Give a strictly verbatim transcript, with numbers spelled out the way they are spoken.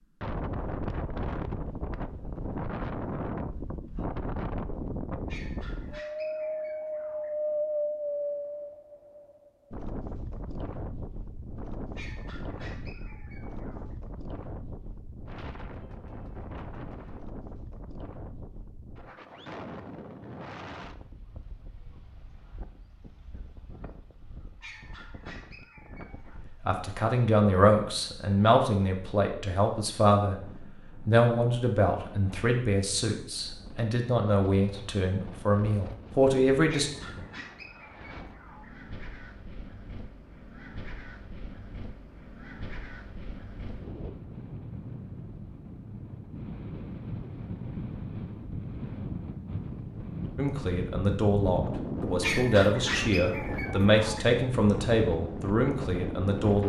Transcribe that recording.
After cutting down their oaks and melting their plate to help his father, they wandered about in threadbare suits and did not know where to turn for a meal. For to every dis- room cleared and the door locked. The boy was pulled out of his chair, the mace taken from the table, the room cleared and the door locked.